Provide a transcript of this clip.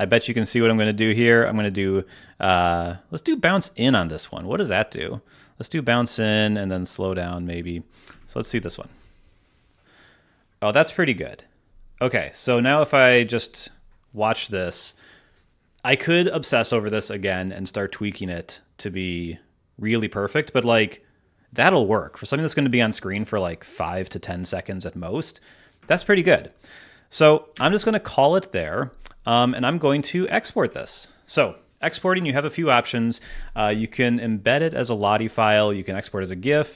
I bet you can see what I'm going to do here. I'm going to do, let's do bounce in on this one. What does that do? Let's do bounce in and then slow down maybe. So let's see this one. Oh, that's pretty good. Okay, so now if I just watch this, I could obsess over this again and start tweaking it to be really perfect, but like that'll work for something that's going to be on screen for like 5 to 10 seconds at most. That's pretty good. So I'm just going to call it there, and I'm going to export this. So exporting, you have a few options. You can embed it as a Lottie file. You can export as a GIF.